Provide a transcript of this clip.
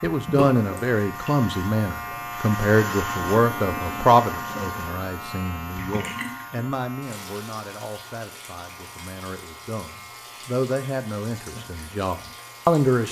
It was done in a very clumsy manner compared with the work of a Providence opener I had seen in New York, and my men were not at all satisfied with the manner it was done, though they had no interest in the job. Hollander